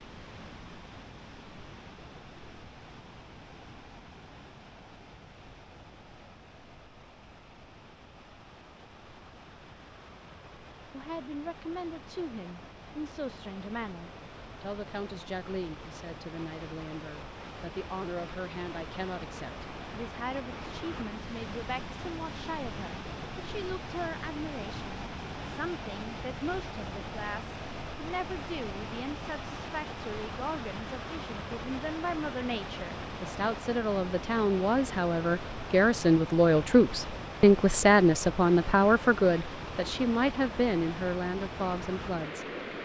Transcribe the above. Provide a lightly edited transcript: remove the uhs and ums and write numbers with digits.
who had been recommended to him in so strange a manner. "Tell the Countess Jacqueline," he said to the Knight of Leander, "that the honor of her hand I cannot accept." This height of achievement made Rebecca somewhat shy of her, but she looked her admiration, something that most of the class could never do with the unsatisfactory organs of vision given them by Mother Nature. The stout citadel of the town was, however, garrisoned with loyal troops. Think with sadness upon the power for good that she might have been in her land of fogs and floods.